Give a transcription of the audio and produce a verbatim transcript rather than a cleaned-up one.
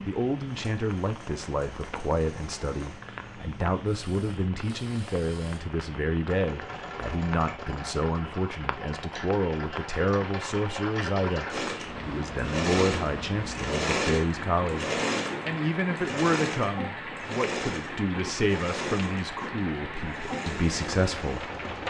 The old enchanter liked this life of quiet and study, and doubtless would have been teaching in Fairyland to this very day, had he not been so unfortunate as to quarrel with the terrible sorcerer Zyda, who was then Lord High Chancellor of the Fairies' College. And even if it were to come, what could it do to save us from these cruel people? To be successful,